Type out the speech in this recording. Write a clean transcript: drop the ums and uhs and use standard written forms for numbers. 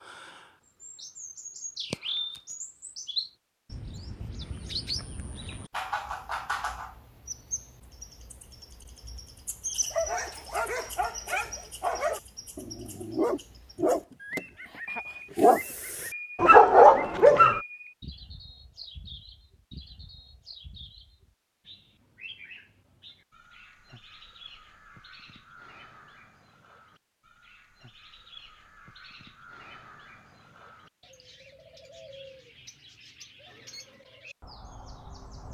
(no speech)